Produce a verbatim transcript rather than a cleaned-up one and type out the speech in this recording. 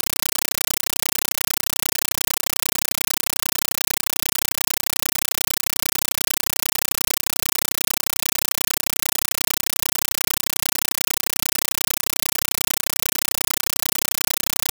(no speech)